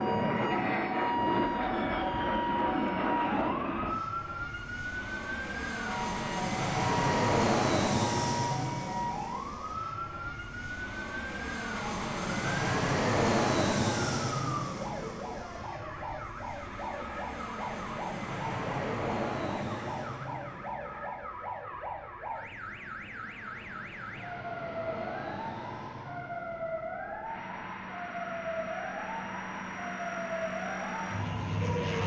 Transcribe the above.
(no speech)